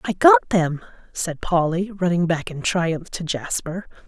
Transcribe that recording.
"I got them," said Polly, running back in triumph to Jasper.